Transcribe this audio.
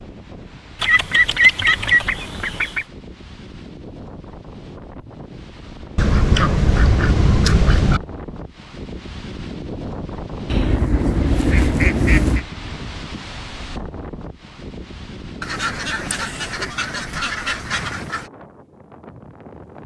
(no speech)